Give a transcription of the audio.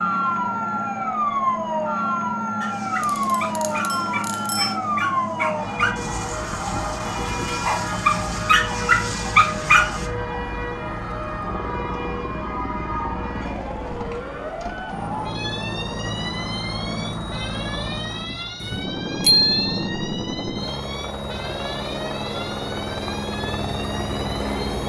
(no speech)